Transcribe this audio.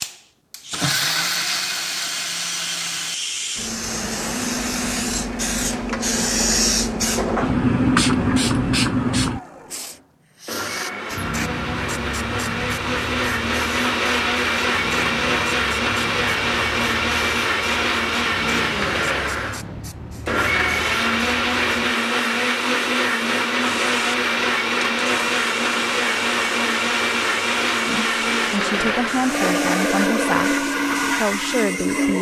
She took a handful of them from her sack, held sure they would be